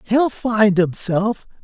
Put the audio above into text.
he'll find himself